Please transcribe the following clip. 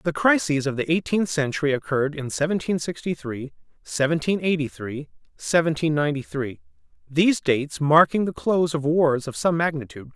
The crises of the 18th century occurred in 1763, 1783, 1793, these dates marking the close of wars of some magnitude.